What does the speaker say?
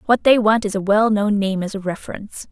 What they want is a well-known name as a reference.